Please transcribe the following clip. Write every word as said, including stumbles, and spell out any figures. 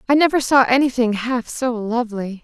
I never saw anything half so lovely.